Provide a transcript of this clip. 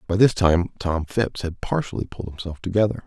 By this time, Tom Phipps had partially pulled himself together.